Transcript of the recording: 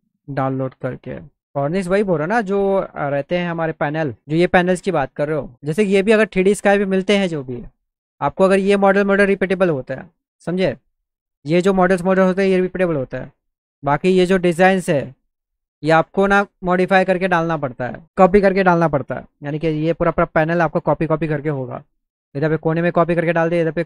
Download करके। Cornish वही बोल रहा ना जो रहते हैं हमारे पैनल, जो ये पैनल्स की बात कर रहे हो। जैसे ये भी अगर 3D स्काई भी मिलते हैं जो भी है आपको, अगर ये मॉडल रिपीटेबल होता है, समझे, ये जो मॉडल होते हैं ये रिपीटेबल होता है। बाकी ये जो डिज़ाइंस है ये आपको ना मॉडिफाई करके डालना पड़ता है, कॉपी करके डालना पड़ता है। यानी कि ये पूरा पैनल आपको कॉपी करके होगा। इधर पे कोने में कॉपी करके डाल दिया, इधर पे